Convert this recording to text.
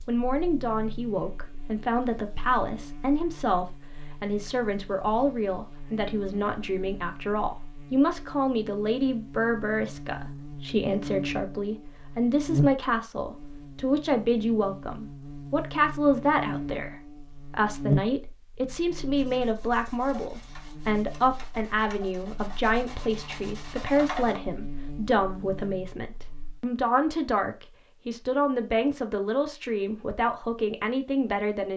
When morning dawned he woke, and found that the palace, and himself, and his servants were all real, and that he was not dreaming after all. "You must call me the Lady Berberisca," she answered sharply, "and this is my castle, to which I bid you welcome." "What castle is that out there?" asked the knight. "It seems to be made of black marble." And up an avenue of giant place trees the Paris led him, dumb with amazement. From dawn to dark he stood on the banks of the little stream without hooking anything better than